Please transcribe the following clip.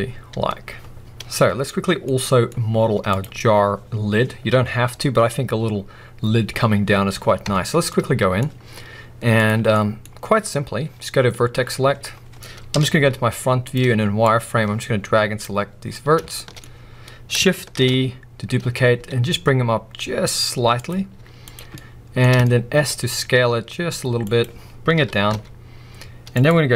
like. So let's quickly also model our jar lid. You don't have to, but I think a little lid coming down is quite nice. So let's quickly go in and quite simply, just go to vertex select. I'm just gonna go to my front view, and in wireframe, I'm just gonna drag and select these verts. Shift D to duplicate and just bring them up just slightly. And then S to scale it just a little bit, bring it down. And then we're gonna go